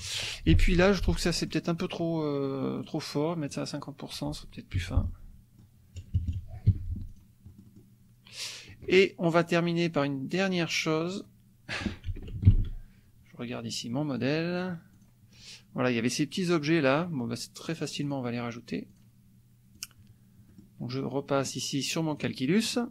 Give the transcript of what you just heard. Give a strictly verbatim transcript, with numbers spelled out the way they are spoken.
Et puis là, je trouve que ça c'est peut-être un peu trop euh, trop fort, mettre ça à cinquante pour cent, c'est peut-être plus fin. Et on va terminer par une dernière chose. Je regarde ici mon modèle. Voilà, il y avait ces petits objets là. Bon, bah, c'est très facilement, on va les rajouter. Donc je repasse ici sur mon calculus.